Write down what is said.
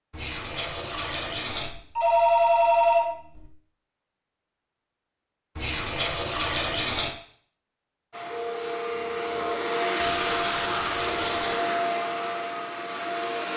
(no speech)